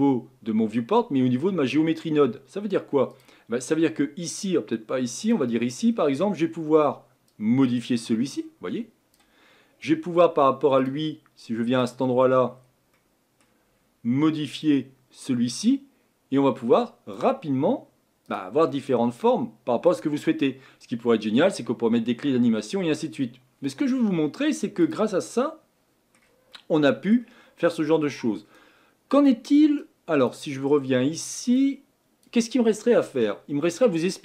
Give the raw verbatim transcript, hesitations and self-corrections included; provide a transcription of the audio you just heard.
de mon viewport, mais au niveau de ma géométrie node. Ça veut dire quoi? Ben, ça veut dire que ici, peut-être pas ici, on va dire ici, par exemple, je vais pouvoir modifier celui-ci, vous voyez? Je vais pouvoir, par rapport à lui, si je viens à cet endroit-là, modifier celui-ci, et on va pouvoir rapidement bah, avoir différentes formes par rapport à ce que vous souhaitez. Ce qui pourrait être génial, c'est qu'on pourrait mettre des clés d'animation et ainsi de suite. Mais ce que je veux vous montrer, c'est que grâce à ça, on a pu faire ce genre de choses. Qu'en est-il? Alors, si je reviens ici, qu'est-ce qu'il me resterait à faire? Il me resterait à vous expliquer.